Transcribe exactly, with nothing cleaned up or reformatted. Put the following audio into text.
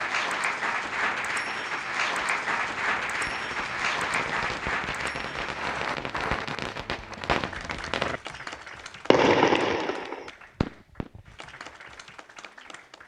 (no speech)